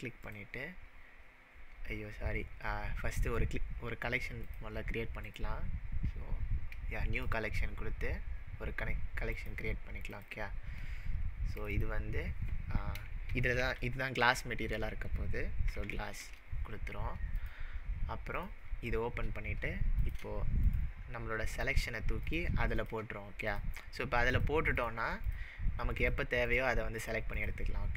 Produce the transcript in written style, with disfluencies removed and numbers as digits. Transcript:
Click பண்ணிவிட்டு first ஒரு collection முதல்ல க்ரியேட் பண்ணிக்கலாம். ஸோ நியூ கலெக்ஷன் கொடுத்து ஒரு கலெக்ஷன் க்ரியேட் பண்ணிக்கலாம். ஓகே, ஸோ இது வந்து இதுதான் கிளாஸ் மெட்டீரியலாக இருக்க போகுது. ஸோ கிளாஸ் கொடுத்துரும். அப்புறம் இதை ஓப்பன் பண்ணிவிட்டு இப்போது நம்மளோட செலெக்ஷனை தூக்கி அதில் போட்டுரும். ஓகே, ஸோ இப்போ அதில் போட்டுட்டோன்னா நமக்கு எப்போ தேவையோ அதை வந்து செலக்ட் பண்ணி எடுத்துக்கலாம்.